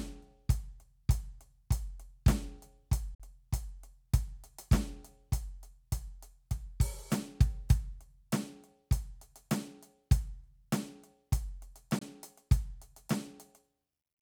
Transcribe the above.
(no speech)